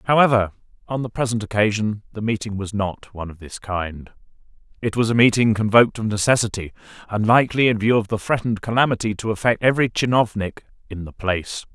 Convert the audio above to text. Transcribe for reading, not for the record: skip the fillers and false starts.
However, on the present occasion, the meeting was not one of this kind. It was a meeting convoked of necessity, unlikely in view of the threatened calamity to affect every chinovnik in the place.